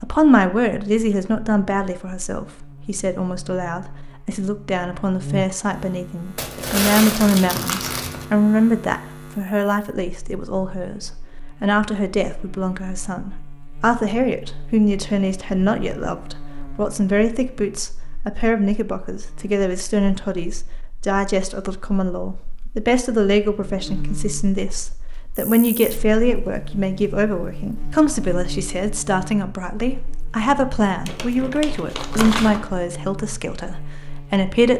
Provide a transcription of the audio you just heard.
"Upon my word, Lizzie has not done badly for herself," he said almost aloud, as he looked down upon the fair sight beneath him, and round upon the mountains, and remembered that, for her life at least, it was all hers, and after her death would belong to her son. Arthur Herriot, whom the attorneys had not yet loved, brought some very thick boots, a pair of knickerbockers, together with Stone and Toddy's Digest of the Common Law. The best of the legal profession consists in this, that when you get fairly at work you may give over working. "Come, Sybylla," she said, starting up brightly. "I have a plan. Will you agree to it?" Into my clothes helter-skelter, and appeared at